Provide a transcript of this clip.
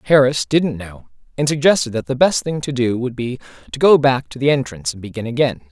Harris didn't know, and suggested that the best thing to do would be to go back to the entrance and begin again.